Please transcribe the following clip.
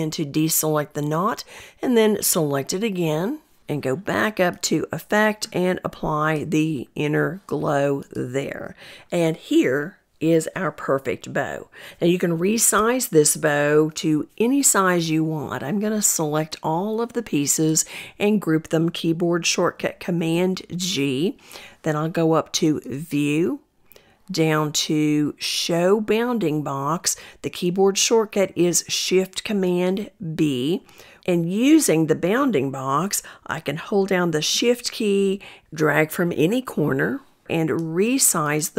and to deselect the knot, and then select it again and go back up to Effect and apply the inner glow there. And here is our perfect bow. Now you can resize this bow to any size you want. I'm going to select all of the pieces and group them, keyboard shortcut Command G. Then I'll go up to View, down to Show Bounding Box. The keyboard shortcut is Shift Command B. And using the bounding box, I can hold down the Shift key, drag from any corner, and resize